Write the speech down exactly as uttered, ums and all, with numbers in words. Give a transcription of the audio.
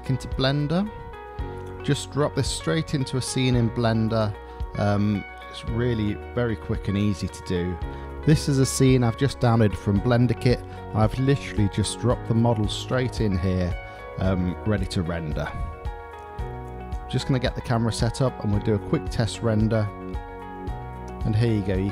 into Blender. Just drop this straight into a scene in Blender. Um, it's really very quick and easy to do. This is a scene I've just downloaded from BlenderKit. I've literally just dropped the model straight in here, um, ready to render. Just going to get the camera set up and we'll do a quick test render. And here you go. You